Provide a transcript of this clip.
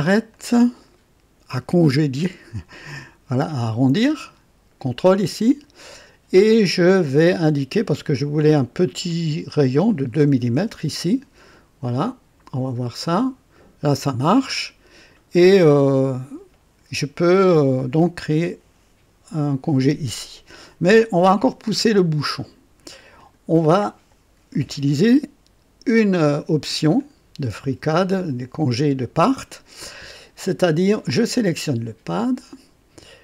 Arrête à congédier, voilà, à arrondir, contrôle ici, et je vais indiquer, parce que je voulais un petit rayon de 2 mm ici, voilà, on va voir ça, là ça marche, et je peux donc créer un congé ici. Mais on va encore pousser le bouchon. On va utiliser une option de FreeCAD, des congés de part, c'est-à-dire je sélectionne le pad